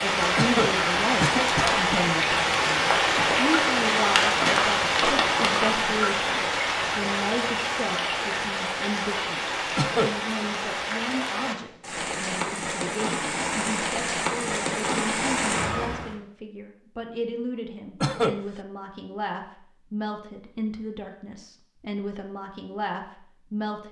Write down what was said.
But it eluded him, and with a mocking laugh, melted into the darkness.